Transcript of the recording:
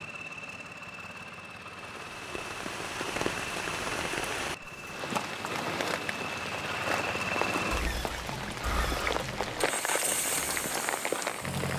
(no speech)